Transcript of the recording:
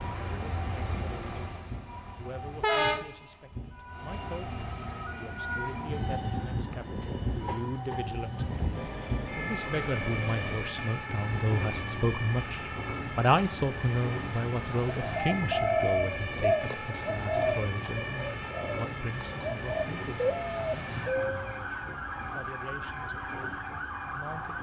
Whoever was as expected might hope the obscurity of that immense capital to elude the vigilance of the law. Of this beggar whom my horse smote down thou hast spoken much, but I sought to know by what road a king should go when he taketh his last royal journey, and what princes and what people, by the oblations of faithful, mounted